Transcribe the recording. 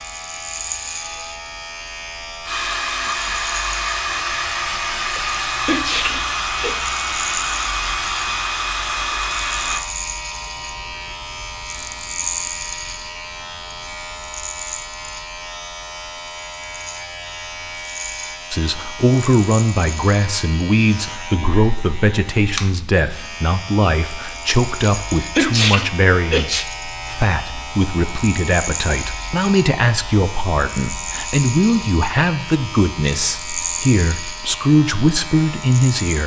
Is overrun by grass and weeds, the growth of vegetation's death, not life, choked up with too much variance, fat with repleted appetite. Allow me to ask your pardon, and will you have the goodness? Here, Scrooge whispered in his ear,